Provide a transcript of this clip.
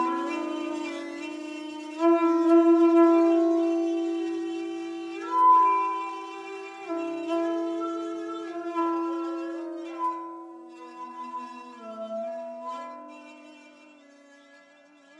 (no speech)